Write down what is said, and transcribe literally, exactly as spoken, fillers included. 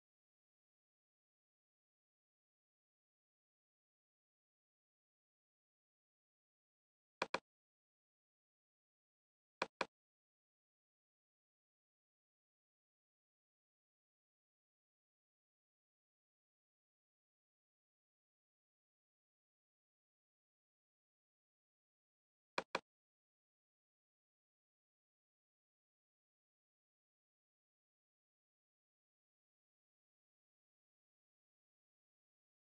(no speech)